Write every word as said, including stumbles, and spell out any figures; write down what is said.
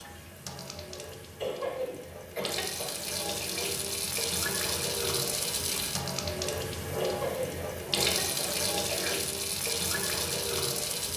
(no speech)